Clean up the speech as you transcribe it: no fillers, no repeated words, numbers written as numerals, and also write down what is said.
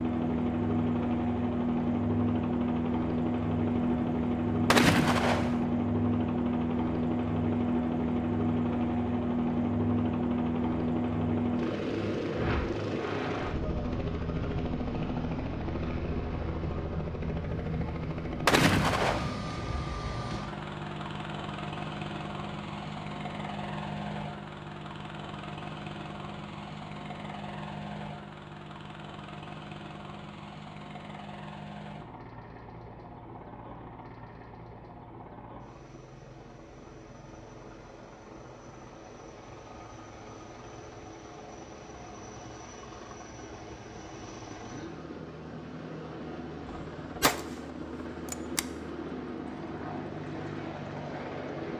(no speech)